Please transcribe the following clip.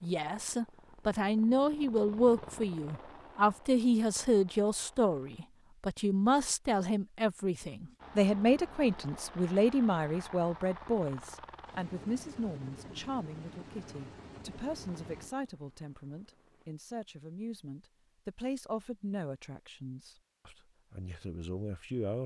Yes, but I know he will work for you after he has heard your story. But you must tell him everything. They had made acquaintance with Lady Myrie's well-bred boys, and with Mrs. Norman's charming little Kitty. To persons of excitable temperament, in search of amusement, the place offered no attractions. And yet it was only a few hours